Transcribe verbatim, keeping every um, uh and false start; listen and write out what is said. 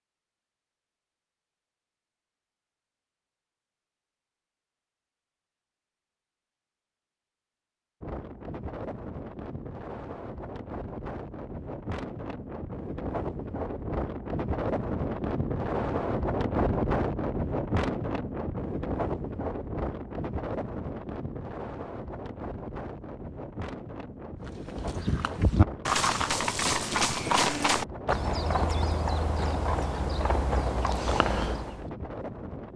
(no speech)